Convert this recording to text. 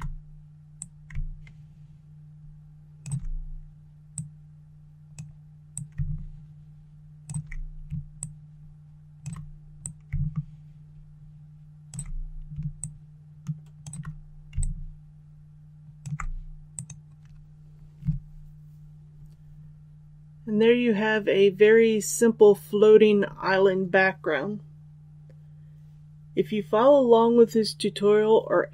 And there you have a very simple floating island background. If you follow along with this tutorial or